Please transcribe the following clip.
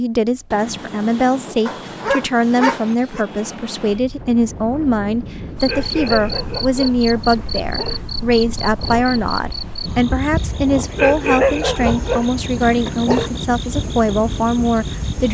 He did his best for Amabel's sake to turn them from their purpose, persuaded in his own mind that the fever was a mere bugbear raised up by Arnaud, and perhaps in his full health and strength, almost regarding illness itself as a foible, far more the